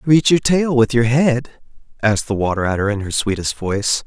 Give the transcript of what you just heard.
"Reach your tail with your head?" asked the water adder in her sweetest voice.